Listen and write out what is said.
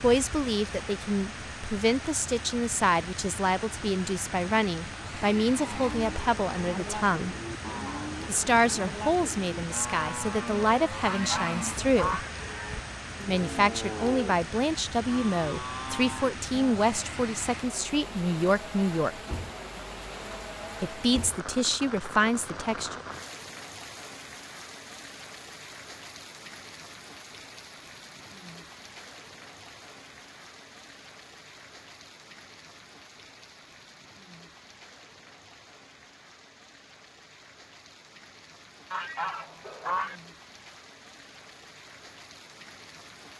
Boys believe that they can prevent the stitch in the side, which is liable to be induced by running, by means of holding a pebble under the tongue. The stars are holes made in the sky so that the light of heaven shines through. Manufactured only by Blanche W. Moe, 314 West 42nd Street, New York, New York. It feeds the tissue, refines the texture.